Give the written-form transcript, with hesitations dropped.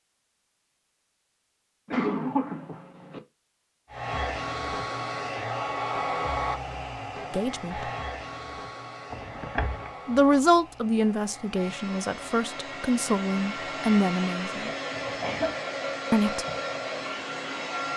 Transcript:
Engagement. The result of the investigation was at first consoling and then amazing. Darn it.